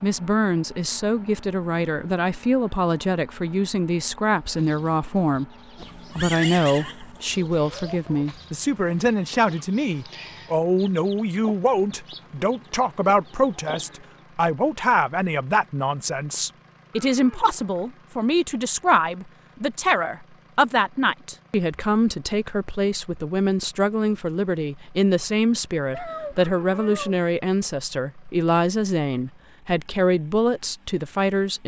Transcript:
Miss Burns is so gifted a writer that I feel apologetic for using these scraps in their raw form, but I know she will forgive me. The superintendent shouted to me, "Oh, no, you won't. Don't talk about protest. I won't have any of that nonsense." It is impossible for me to describe the terror of that night. She had come to take her place with the women struggling for liberty in the same spirit that her revolutionary ancestor, Eliza Zane, had carried bullets to the fighters